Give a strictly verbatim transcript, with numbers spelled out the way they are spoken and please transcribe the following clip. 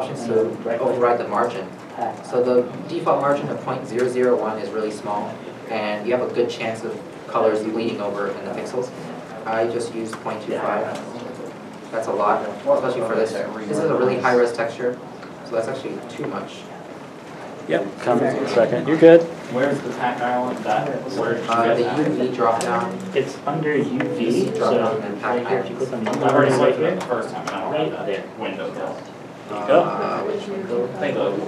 options to override the margin. So the default margin of zero point zero zero one is really small, and you have a good chance of colors bleeding over in the pixels. I just use zero point two five. That's a lot, especially for this. This is a really high-res texture, so that's actually too much. Yep, come in a second. You're good. Where's the tactile on that? Where did you uh, the U V drop down. It's under U V, so right here, if you click on the U V, I've already selected it the first time, and I don't have that window. There you go. Uh, which window?